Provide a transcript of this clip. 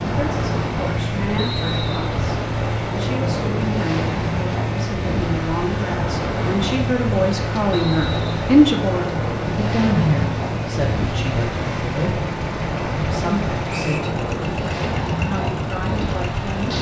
The princess, of course, ran after at once. She was slipping down a hill that was hidden in the long grass, when she heard a voice calling her. "Ingiborg, get down here," said Lucia gently. Something said to her, "Are you crying like him?"